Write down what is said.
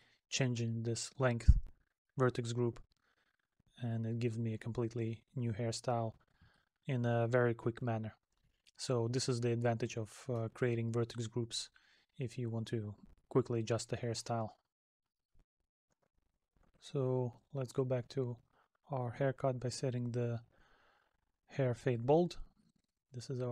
changing this length vertex group, and it gives me a completely new hairstyle in a very quick manner. So this is the advantage of creating vertex groups if you want to quickly adjust the hairstyle. So let's go back to our haircut by setting the hair fade bold. This is our